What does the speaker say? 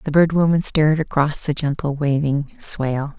The Bird Woman stared across the gentle waving swale.